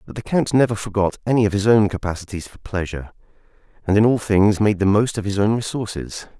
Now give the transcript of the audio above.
that the Count never forgot any of his own capacities for pleasure, and in all things made the most of his own resources,